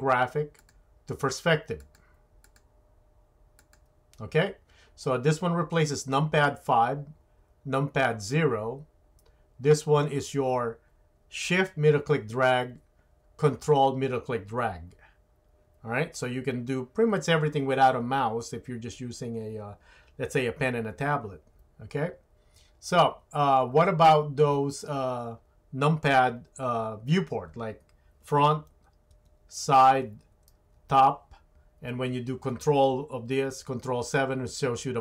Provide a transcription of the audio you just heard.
graphic to perspective. Okay, so this one replaces numpad 5, numpad 0. This one is your shift middle click drag, control middle click drag. All right, so you can do pretty much everything without a mouse if you're just using a, let's say, a pen and a tablet. Okay, so what about those numpad viewport, like front, side, top, and when you do control of this, control 7, it shows you the